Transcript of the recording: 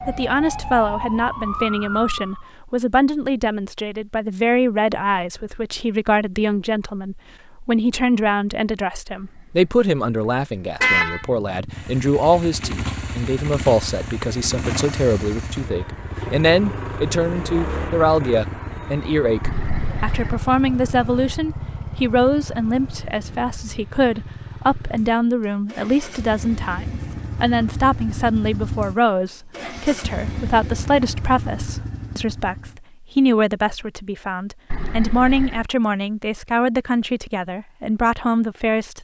That the honest fellow had not been feigning emotion was abundantly demonstrated by the very red eyes with which he regarded the young gentleman when he turned round and addressed him. They put him under laughing gas one year, poor lad, and drew all his teeth, and gave him a false set because he suffered so terribly with toothache. And then it turned to neuralgia and earache. After performing this evolution, he rose and limped as fast as he could up and down the room at least a dozen times, and then stopping suddenly before Rose, kissed her without the slightest preface. In these respects, he knew where the best were to be found, and morning after morning they scoured the country together and brought home the fairest